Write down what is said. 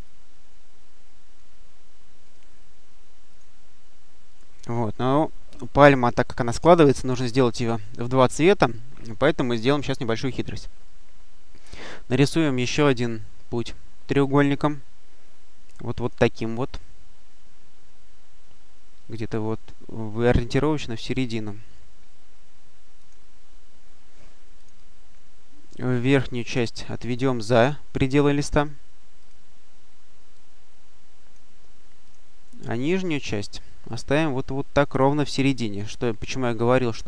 Вот, но пальма, так как она складывается, нужно сделать ее в 2 цвета, поэтому сделаем сейчас небольшую хитрость. Нарисуем еще один путь треугольником. Вот таким вот. Где-то вот ориентировочно в середину. Верхнюю часть отведем за пределы листа. А нижнюю часть оставим вот так ровно в середине. Почему я говорил, что